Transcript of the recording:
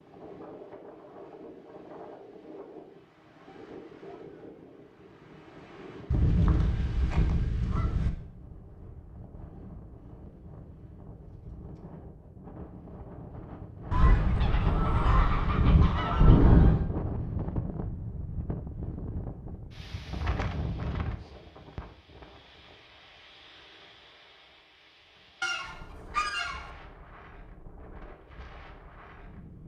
(no speech)